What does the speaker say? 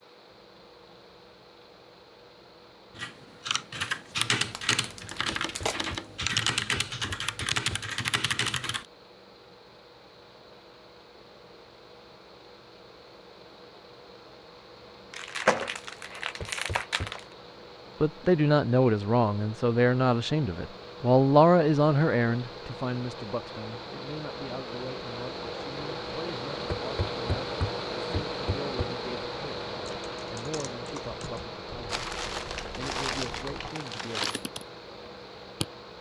But they do not know it is wrong, and so they are not ashamed of it. While Lara is on her errand to find Mr. Buckstone, it may not be out of the way to note that she knows what is not and more than she thought proper to tell her, and it will be a great thing to be able to